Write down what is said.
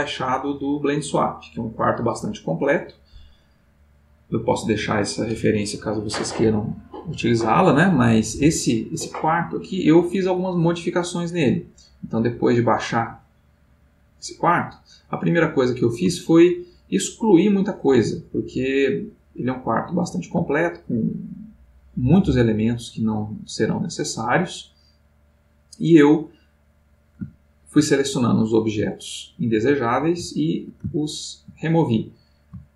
achado do Blend Swap, que é um quarto bastante completo. Eu posso deixar essa referência caso vocês queiram utilizá-la, né? Mas esse quarto aqui eu fiz algumas modificações nele. Então depois de baixar esse quarto, a primeira coisa que eu fiz foi excluir muita coisa, porque ele é um quarto bastante completo, com muitos elementos que não serão necessários. E eu fui selecionando os objetos indesejáveis e os removi.